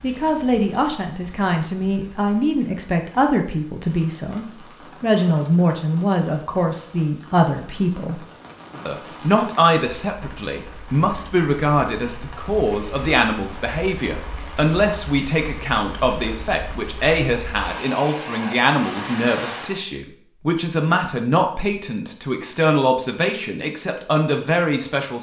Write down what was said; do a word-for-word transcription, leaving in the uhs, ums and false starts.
Because Lady Ushant is kind to me, I needn't expect other people to be so. Reginald Morton was, of course, the other people. Uh, not either separately must be regarded as the cause of the animal's behaviour, unless we take account of the effect which A has had in altering the animal's nervous tissue, which is a matter not patent to external observation except under very special